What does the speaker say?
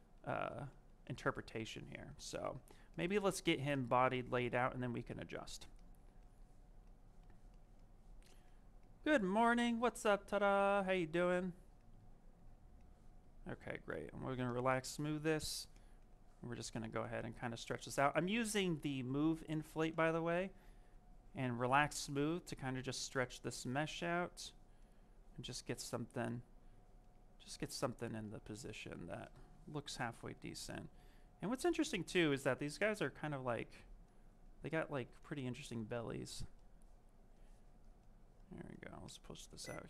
interpretation here. So maybe let's get him bodied laid out and then we can adjust. Good morning. What's up, ta-da? How you doing? Okay, great. And we're going to relax, smooth this. We're just going to go ahead and kind of stretch this out. I'm using the Move Inflate, by the way, and Relax Smooth to kind of just stretch this mesh out and just get something in the position that looks halfway decent. And what's interesting too is that these guys are kind of like, they got like pretty interesting bellies. There we go. Let's push this out